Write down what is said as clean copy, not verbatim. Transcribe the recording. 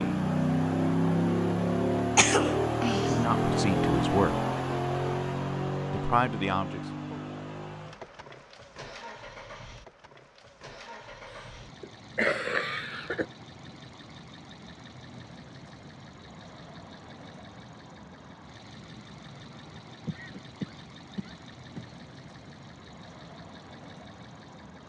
He did not proceed to his work. Deprived of the objects.